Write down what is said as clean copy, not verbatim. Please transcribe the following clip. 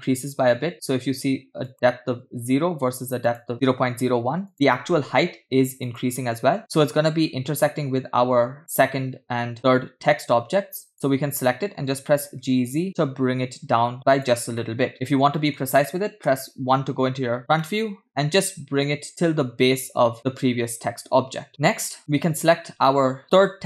increases by a bit. So if you see a depth of 0 versus a depth of 0.01, the actual height is increasing as well. So it's going to be intersecting with our second and third text objects. So we can select it and just press GZ to bring it down by just a little bit. If you want to be precise with it, press 1 to go into your front view and just bring it till the base of the previous text object. Next, we can select our third